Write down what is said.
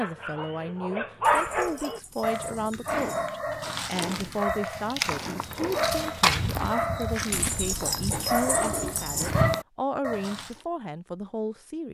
The fellow I knew went for a week's voyage around the coast, and before they started, the steward came to him to ask whether he would pay for each meal as he had it, or arrange beforehand for the whole series.